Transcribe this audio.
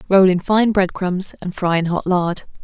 Roll in fine breadcrumbs and fry in hot lard.